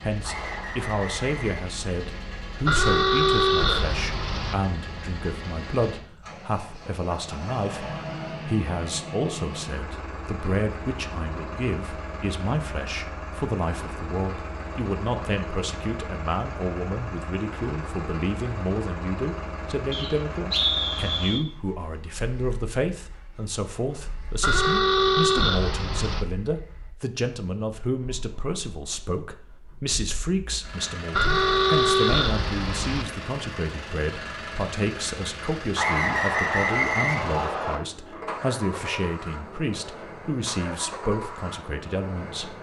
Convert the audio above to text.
Hence, if our Saviour has said, Whoso eateth my flesh and drinketh my blood hath everlasting life, he has also said, The bread which I will give is my flesh for the life of the world. You would not then persecute a man or woman with ridicule for believing more than you do, said Lady Delacour. Can you, who are a defender of the faith, and so forth, assist me? Mr. Morton, said Belinda, the gentleman of whom Mr. Percival spoke. Mrs. Freaks, Mr. Morton, hence the layman who receives the consecrated bread partakes as copiously of the body and blood of Christ as the officiating priest who receives both consecrated elements.